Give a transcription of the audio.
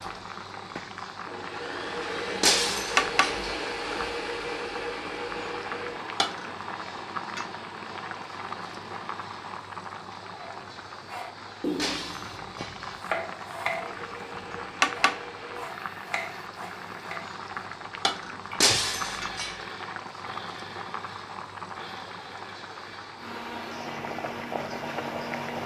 (no speech)